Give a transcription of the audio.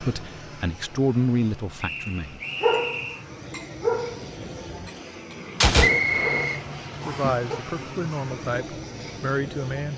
But an extraordinary little fact remained. Survives, a perfectly normal type, married to a man